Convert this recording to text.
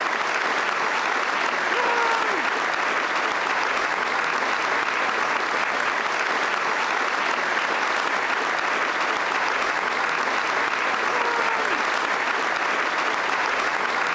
(no speech)